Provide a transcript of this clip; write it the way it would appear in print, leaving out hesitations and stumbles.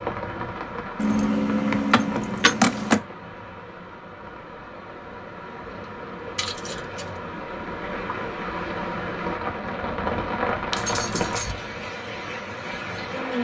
(no speech)